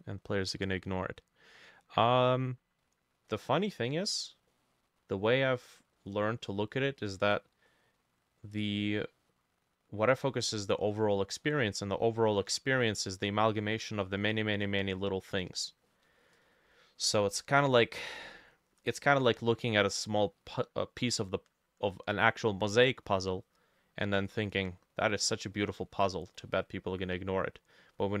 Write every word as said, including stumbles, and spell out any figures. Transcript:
and players are going to ignore it. Um, the funny thing is, the way I've learned to look at it is that the what I focus is the overall experience, and the overall experience is the amalgamation of the many, many, many little things. So it's kind of like it's kind of like looking at a small pu a piece of the of an actual mosaic puzzle, and then thinking that is such a beautiful puzzle. Too bad people are going to ignore it. But when